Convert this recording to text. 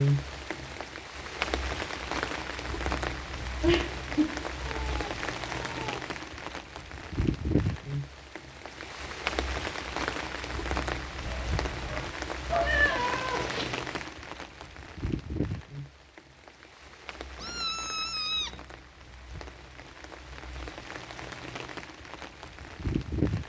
(no speech)